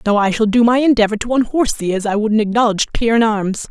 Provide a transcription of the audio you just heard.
though I shall do my endeavour to unhorse thee as I would an acknowledged peer in arms.